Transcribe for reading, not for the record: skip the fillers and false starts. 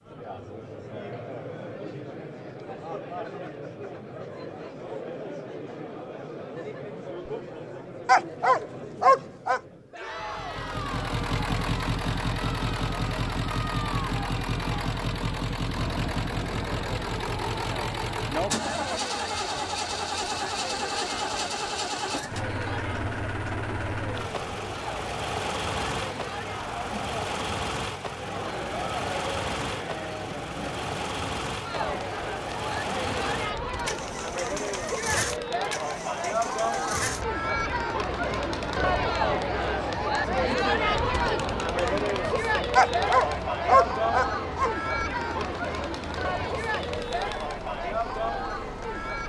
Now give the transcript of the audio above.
(no speech)